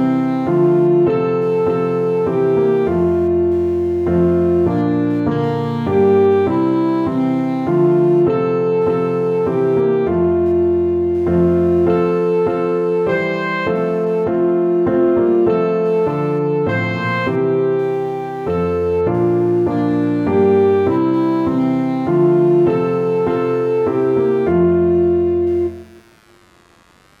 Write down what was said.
(no speech)